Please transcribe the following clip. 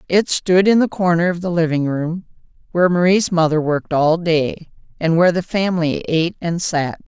It stood in the corner of the living room, where Marie's mother worked all day, and where the family ate and sat.